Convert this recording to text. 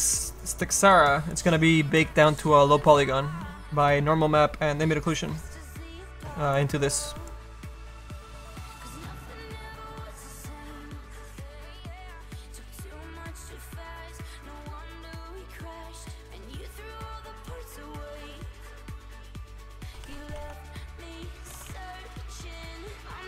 Texara, it's gonna be baked down to a low polygon by normal map and limit occlusion into this.